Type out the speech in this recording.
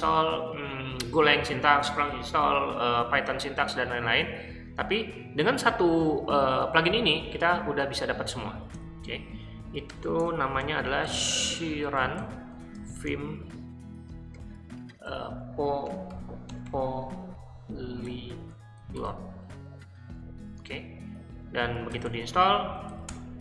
install Golang syntax, install Python syntax dan lain-lain. Tapi dengan satu plugin ini kita udah bisa dapat semua. Oke. Itu namanya adalah Shiran Vim Polyglot. Oke. Dan begitu diinstal